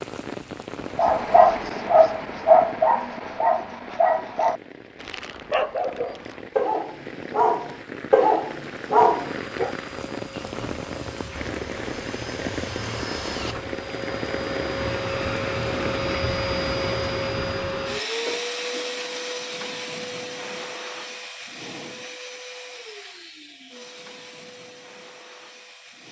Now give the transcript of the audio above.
(no speech)